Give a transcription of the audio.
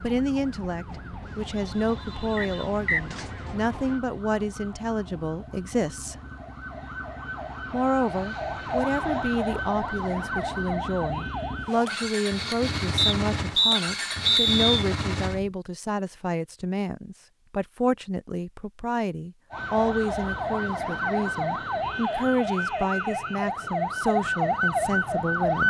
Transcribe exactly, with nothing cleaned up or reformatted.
But in the intellect, which has no corporeal organ, nothing but what is intelligible exists. Moreover, whatever be the opulence which you enjoy, luxury encroaches so much upon it that no riches are able to satisfy its demands. But fortunately, propriety, always in accordance with reason, encourages by this maxim social and sensible women.